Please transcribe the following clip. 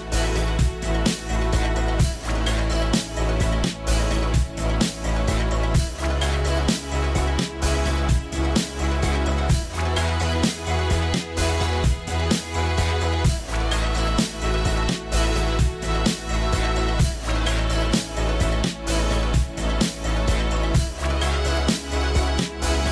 (no speech)